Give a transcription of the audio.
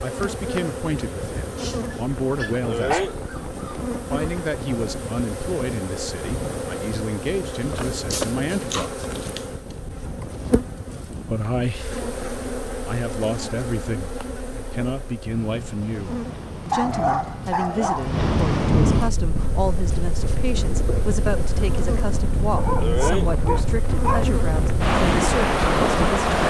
I first became acquainted with him on board a whale vessel. Finding that he was unemployed in this city, I easily engaged him to assist in my enterprise. But I have lost everything. I cannot begin life anew. The gentleman, having visited, according to his custom, all his domestic patients, was about to take his accustomed walk in the somewhat restricted pleasure grounds when the servant was to visit him.